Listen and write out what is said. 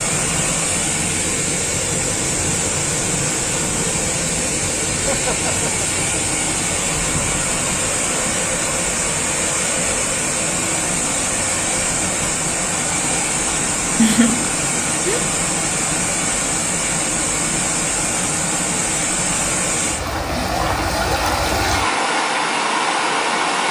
(no speech)